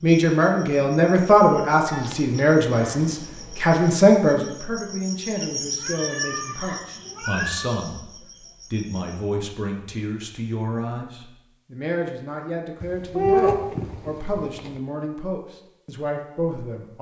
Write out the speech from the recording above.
Major Martingale never thought about asking to see the marriage license. Catherine Cinquebars was perfectly enchanted with her skill in making punch. My son, did my voice bring tears to your eyes? The marriage was not yet declared to be read or published in the Morning Post. His wife, both of them,